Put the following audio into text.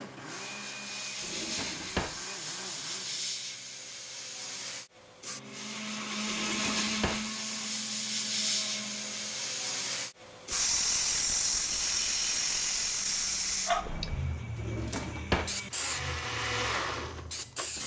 (no speech)